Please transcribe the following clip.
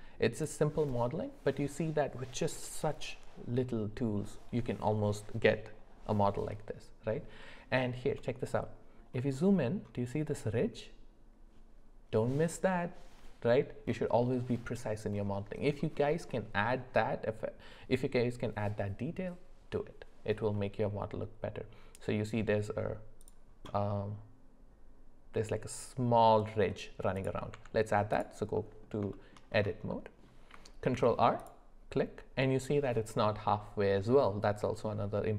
It's a simple modeling, but you see that with just such little tools, you can almost get a model like this, right? And here, check this out. If you zoom in, do you see this ridge? Don't miss that, right? You should always be precise in your modeling. If you guys can add that, if you guys can add that detail, do it. It will make your model look better. So you see there's like a small ridge running around. Let's add that. So go to edit mode, Control R, click, and you see that it's not halfway as well. That's also another